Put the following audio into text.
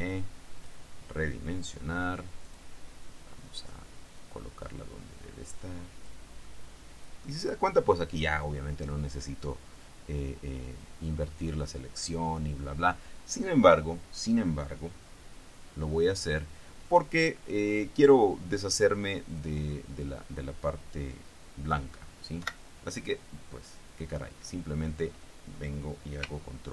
redimensionar, vamos a colocarla donde debe estar. Y si se da cuenta, pues aquí ya obviamente no necesito invertir la selección y bla bla. Sin embargo, lo voy a hacer porque quiero deshacerme de la parte blanca, ¿sí? Así que, pues, qué caray, simplemente vengo y hago control